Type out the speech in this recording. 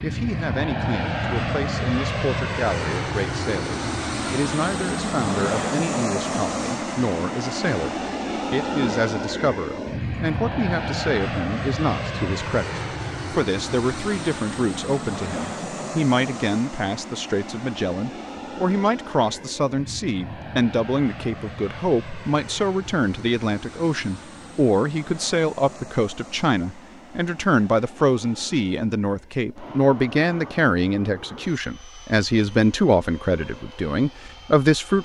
If ye have any claim to a place in this portrait gallery of great sailors, it is neither as founder of any English colony, nor as a sailor. It is as a discoverer, and what we have to say of him is not to his credit. For this there were 3 different routes open to him. He might again pass the Straits of Magellan, or he might cross the Southern Sea, and doubling the Cape of Good Hope, might so return to the Atlantic Ocean, or he could sail up the coast of China, and return by the Frozen Sea and the North Cape, nor began the carrying and execution, as he has been too often credited with doing, of this fruitful